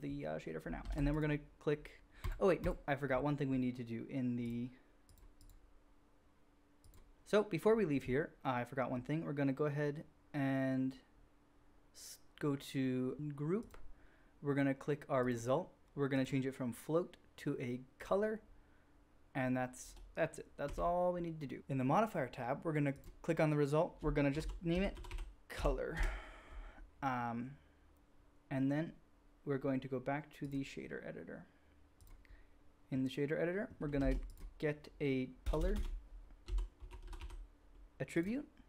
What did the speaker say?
the shader for now. And then we're going to click, oh wait, nope, I forgot one thing we need to do in the, so before we leave here, I forgot one thing. We're going to go ahead and go to group. We're going to click our result. We're going to change it from float to a color. And that's it. That's all we need to do. In the modifier tab, we're going to click on the result. We're going to just name it color. And then we're going to go back to the shader editor. In the shader editor, we're going to get a color attribute.